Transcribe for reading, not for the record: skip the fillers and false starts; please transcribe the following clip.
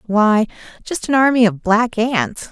Why, just an army of black ants.